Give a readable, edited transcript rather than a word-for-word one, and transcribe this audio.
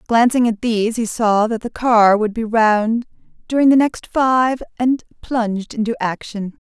Glancing at these, he saw that the car would be round during the next 5 and plunged into action.